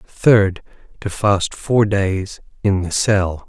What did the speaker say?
Third, to fast 4 days in the cell.